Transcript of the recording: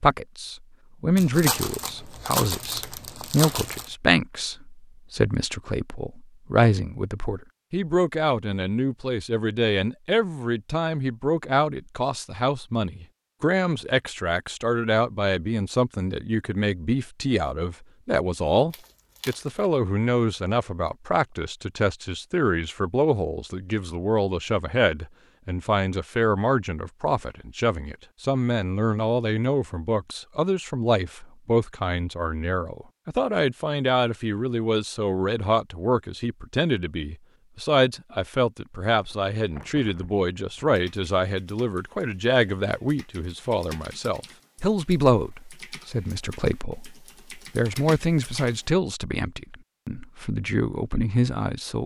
Pockets, women's ridicules, houses, mail coaches, banks, said Mr. Claypole, rising with the porter. He broke out in a new place every day, and every time he broke out it cost the house money. Graham's extract started out by being something that you could make beef tea out of. That was all. It's the fellow who knows enough about practice to test his theories for blowholes that gives the world a shove ahead and finds a fair margin of profit in shoving it. Some men learn all they know from books, others from life. Both kinds are narrow. I thought I'd find out if he really was so red-hot to work as he pretended to be. Besides, I felt that perhaps I hadn't treated the boy just right, as I had delivered quite a jag of that wheat to his father myself. "Tills be blowed," said Mr. Claypole. "There's more things besides tills to be emptied." For the Jew, opening his eyes so